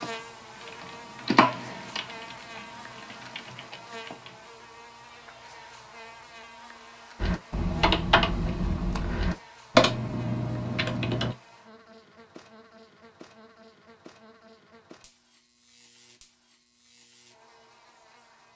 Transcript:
(no speech)